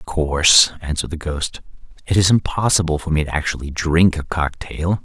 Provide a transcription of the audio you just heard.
"Of course," answered the ghost. "It is impossible for me to actually drink a cocktail.